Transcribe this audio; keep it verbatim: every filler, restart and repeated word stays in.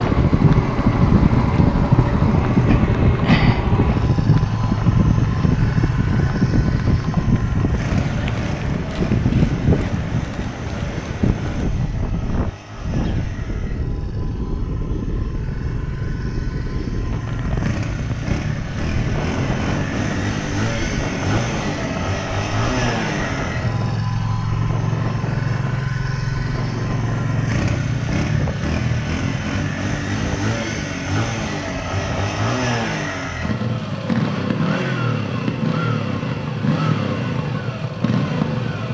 (no speech)